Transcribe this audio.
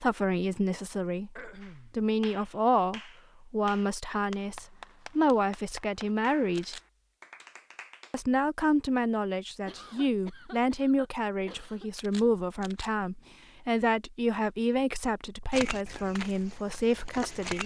suffering is necessary. The meaning of all, one must harness. My wife is getting married. It has now come to my knowledge that you lent him your carriage for his removal from town, and that you have even accepted papers from him for safe custody.